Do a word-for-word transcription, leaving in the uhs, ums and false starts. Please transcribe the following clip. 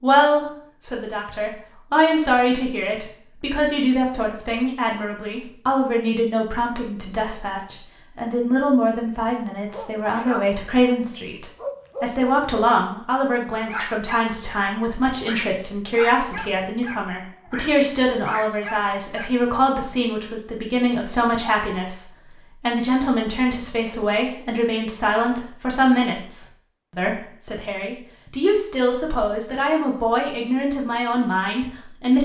"Well," said the doctor, "I am sorry to hear it, because you do that sort of thing admirably." Oliver needed no prompting to despatch, and in little more than five minutes they were on their way to Craven Street. As they walked along, Oliver glanced from time to time with much interest and curiosity at the newcomer. The tears stood in Oliver's eyes as he recalled the scene which was the beginning of so much happiness, and the gentleman turned his face away and remained silent for some minutes. "Mother," said Harry, "do you still suppose that I am a boy ignorant of my own mind, and Miss